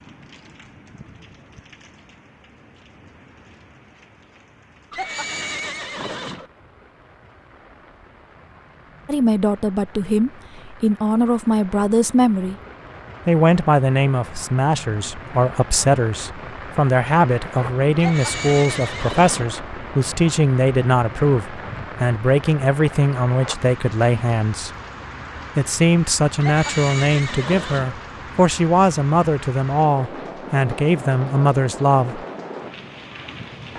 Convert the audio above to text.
My daughter but to him in honor of my brother's memory. They went by the name of smashers or upsetters from their habit of raiding the schools of professors whose teaching they did not approve and breaking everything on which they could lay hands. It seemed such a natural name to give her, for she was a mother to them all and gave them a mother's love.